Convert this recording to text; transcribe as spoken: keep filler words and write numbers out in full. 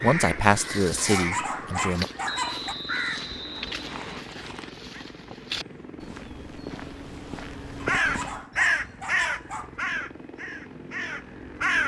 Once I passed through the city into an